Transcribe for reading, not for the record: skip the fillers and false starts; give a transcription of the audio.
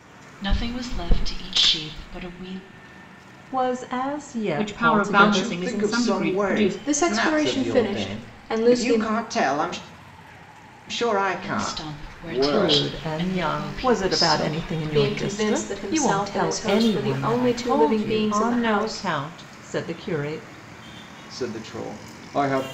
Nothing was left to eat sheep but a wee was as yet. Which power of vouching is in some degree produced. This exploration finished, and Lucy. If you can't tell, I'm sure I can't. Word and young. Was it about anything in your district? That you won't tell anyone. Were the only two living beings in the house. On no account, said the curate. Said the troll. I have